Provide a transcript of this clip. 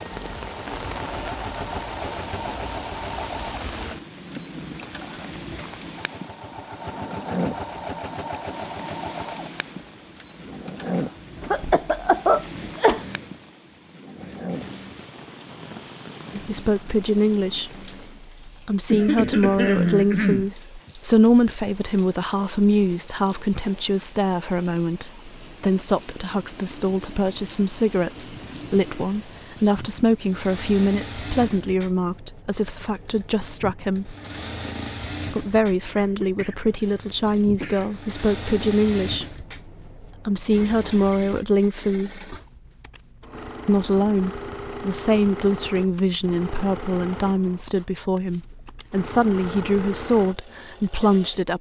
He spoke pidgin English. I'm seeing her tomorrow at Ling Fu's. Sir Norman favoured him with a half-amused, half-contemptuous stare for a moment, then stopped at a huckster's stall to purchase some cigarettes, lit one, and after smoking for a few minutes, pleasantly remarked, as if the fact had just struck him. Got very friendly with a pretty little Chinese girl who spoke pidgin English. I'm seeing her tomorrow at Ling Fu's. Not alone. The same glittering vision in purple and diamonds stood before him, and suddenly he drew his sword and plunged it up